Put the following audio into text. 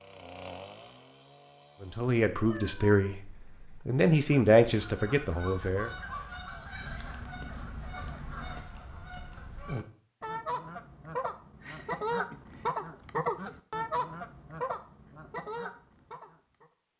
until he had proved his theory, and then he seemed anxious to forget the whole affair.